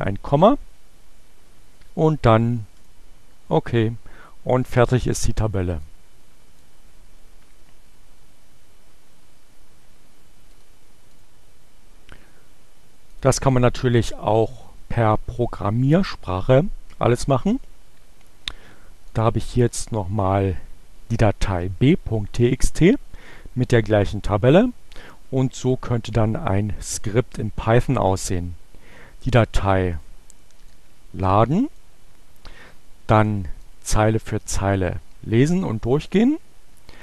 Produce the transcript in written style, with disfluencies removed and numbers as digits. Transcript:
ein Komma und dann okay und fertig ist die Tabelle. Das kann man natürlich auch per Programmiersprache alles machen. Da habe ich jetzt nochmal die Datei b.txt mit der gleichen Tabelle und so könnte dann ein Skript in Python aussehen. Die Datei laden, dann Zeile für Zeile lesen und durchgehen,